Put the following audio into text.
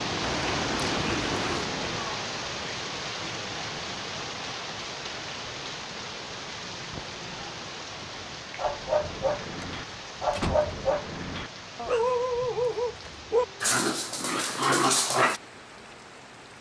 (no speech)